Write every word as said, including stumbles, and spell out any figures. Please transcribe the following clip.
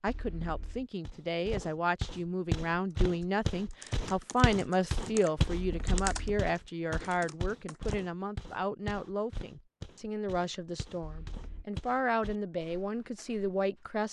I couldn't help thinking today, as I watched you moving round doing nothing, how fine it must feel for you to come up here after your hard work and put in a month of out-and-out loafing. In the rush of the storm, and far out in the bay one could see the white crest